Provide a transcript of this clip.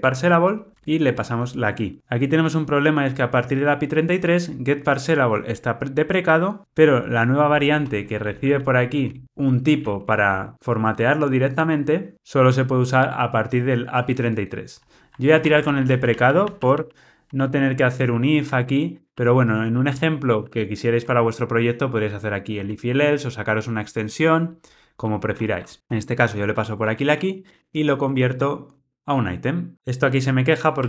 parserable y le pasamos la key. Aquí tenemos un problema, es que a partir de la API 33 getParserable está deprecado, pero la nueva variante que recibe por aquí un tipo para formatearlo directamente solo se puede usar a partir del API 33. Yo voy a tirar con el deprecado por no tener que hacer un if aquí, pero bueno, en un ejemplo que quisierais para vuestro proyecto podréis hacer aquí el if y el else o sacaros una extensión, como prefiráis. En este caso yo le paso por aquí la key y lo convierto a un item. Esto aquí se me queja porque